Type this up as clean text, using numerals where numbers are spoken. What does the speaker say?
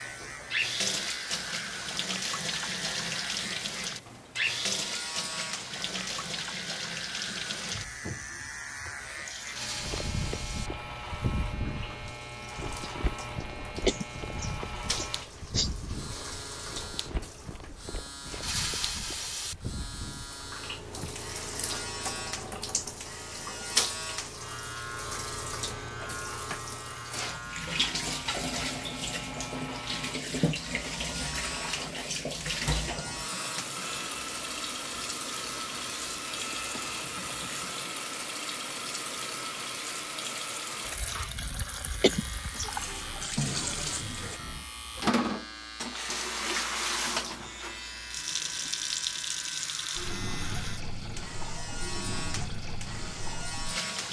(no speech)